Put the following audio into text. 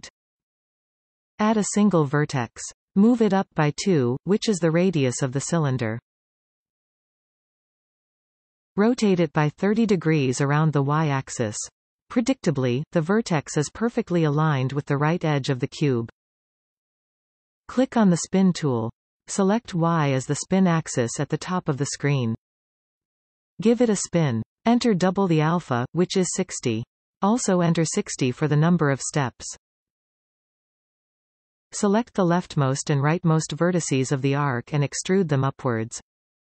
object. Add a single vertex. Move it up by 2, which is the radius of the cylinder. Rotate it by 30 degrees around the y-axis. Predictably, the vertex is perfectly aligned with the right edge of the cube. Click on the spin tool. Select Y as the spin axis at the top of the screen. Give it a spin. Enter double the alpha, which is 60. Also enter 60 for the number of steps. Select the leftmost and rightmost vertices of the arc and extrude them upwards.